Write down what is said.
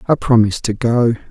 I promised to go.